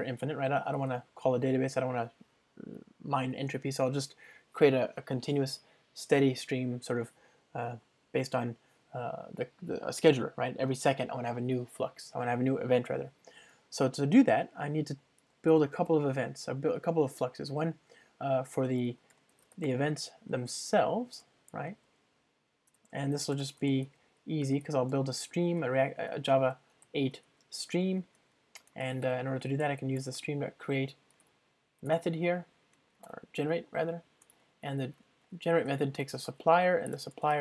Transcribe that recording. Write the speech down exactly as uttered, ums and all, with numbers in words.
infinite, right? I don't want to call a database. I don't want to mine entropy, so I'll just create a, a continuous, steady stream, sort of uh, based on uh, the, the a scheduler, right? Every second, I want to have a new flux. I want to have a new event, rather. So to do that, I need to build a couple of events. I build a couple of fluxes. One uh, for the the events themselves, right? And this will just be easy because I'll build a stream, a, React, a Java eight stream. And uh, in order to do that, I can use the stream.create method here, or generate rather. And the generate method takes a supplier, and the supplier